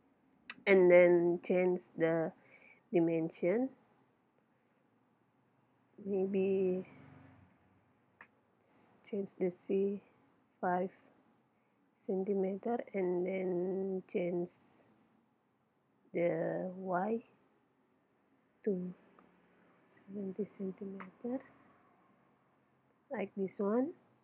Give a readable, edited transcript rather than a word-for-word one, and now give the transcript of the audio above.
and then change the dimension, maybe change the C 5 centimeter, and then change the Y to 70 centimeter, like this one.